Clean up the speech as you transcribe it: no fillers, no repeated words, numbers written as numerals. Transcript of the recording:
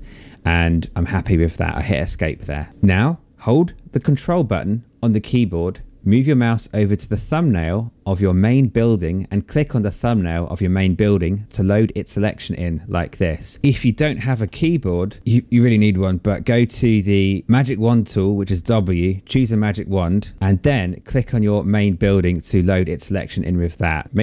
and I'm happy with that. I hit escape there. Now hold the control button on the keyboard, move your mouse over to the thumbnail of your main building and click on the thumbnail of your main building to load its selection in like this. If you don't have a keyboard, you really need one, but go to the magic wand tool, which is W, choose a magic wand, and then click on your main building to load its selection in with that.